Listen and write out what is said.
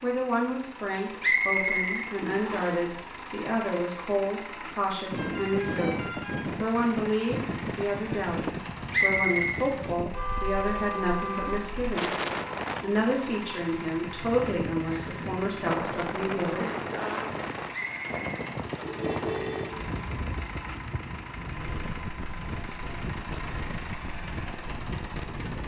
Where the one was frank, open, and unguarded, the other was cold, cautious, and reserved. Where one believed, the other doubted. Where one was hopeful, the other had nothing but misgivings. Another feature in him, totally unlike his former self, struck me the other